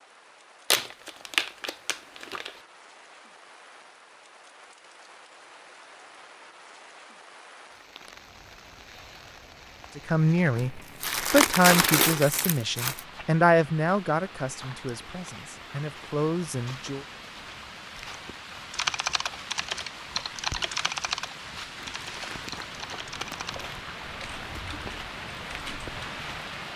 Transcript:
To come near me, but time teaches us submission, and I have now got accustomed to his presence, and have clothes and jewels.